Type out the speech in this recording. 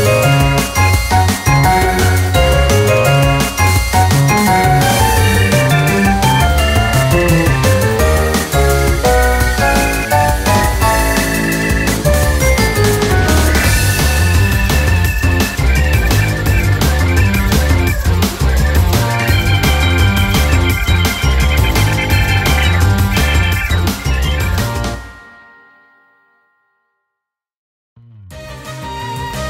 (no speech)